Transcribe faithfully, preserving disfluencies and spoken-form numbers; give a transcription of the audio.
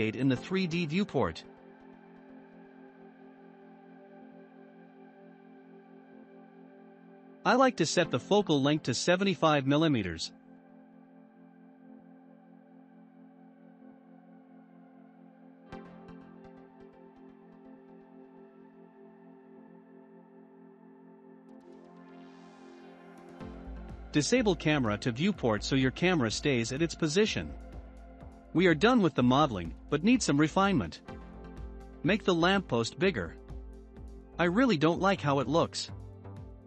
in the three D viewport. I like to set the focal length to seventy-five millimeters. Disable camera to viewport so your camera stays at its position. We are done with the modeling, but need some refinement. Make the lamppost bigger. I really don't like how it looks.